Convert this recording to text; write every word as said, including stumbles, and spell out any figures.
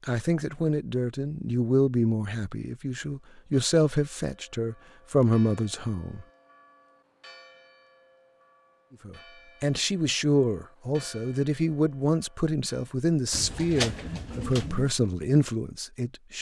I think that when at Durton you will be more happy if you shall yourself have fetched her from her mother's home. And she was sure also that if he would once put himself within the sphere of her personal influence, it